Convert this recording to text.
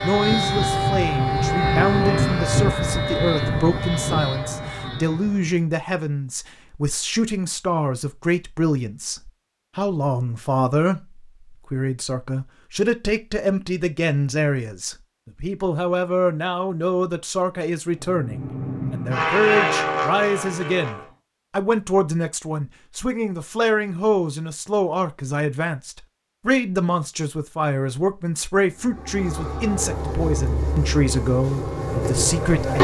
Noiseless flame which rebounded from the surface of the earth broke in silence, deluging the heavens with shooting stars of great brilliance. "How long, Father," queried Sarka, "should it take to empty the Gens areas? The people, however, now know that Sarka is returning, and their courage rises again." I went toward the next one, swinging the flaring hose in a slow arc as I advanced. Raid the monsters with fire as workmen spray fruit trees with insect poison. Centuries ago, of the secret